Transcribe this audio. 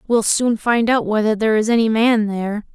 We'll soon find out whether there is any man there.